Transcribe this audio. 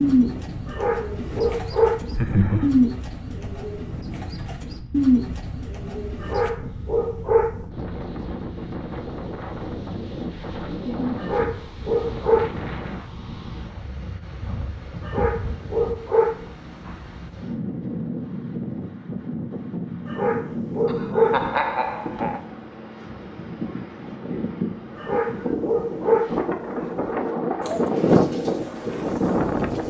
(no speech)